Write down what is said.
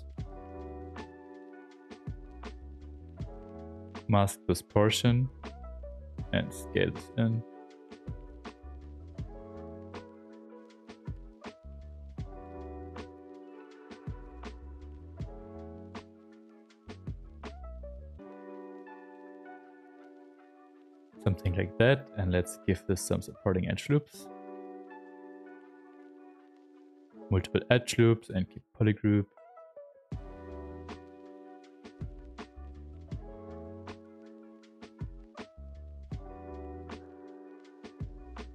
Mask this portion and scale this in. Something like that, and let's give this some supporting edge loops. Multiple edge loops and keep polygroup.